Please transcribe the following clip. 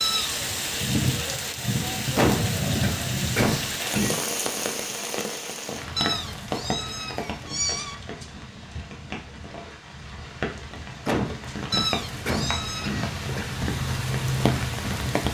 (no speech)